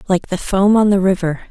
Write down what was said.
like the foam on the river.